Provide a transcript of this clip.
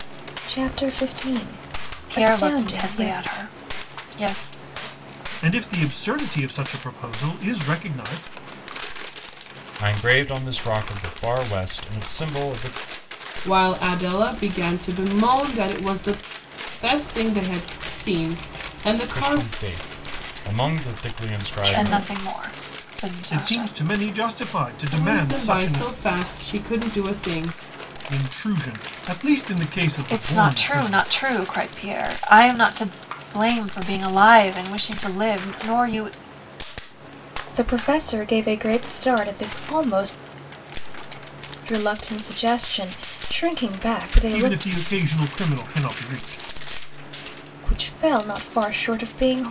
Chapter 15. Pierre looked intently at her. Yes. And if the absurdity of such a proposal is recognized... I engraved on this rock of the far west and its symbol of the... While Adela began to bemoan that it was the best thing they had seen, and the Christian faith, among the thickly inscribed... And nothing more. It seems to many justified to demand such an... so fast she couldn't do a thing. Intrusion, at least in the case of the... It's not true, not true, cried Pierre. I am not to blame for being alive and wishing to live, nor you... The professor gave a great start at this almost reluctant suggestion, shrinking back with a look... Even if the occasional criminal cannot be reached. Which fell not far short of being